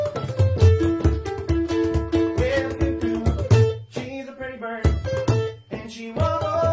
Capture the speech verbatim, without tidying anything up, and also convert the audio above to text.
(no speech)